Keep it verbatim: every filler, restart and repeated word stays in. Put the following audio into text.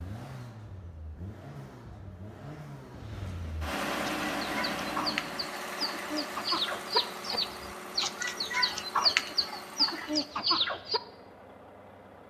(no speech)